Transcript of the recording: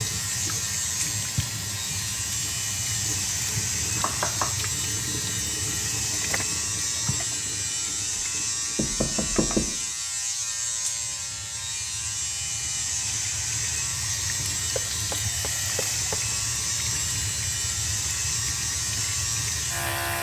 (no speech)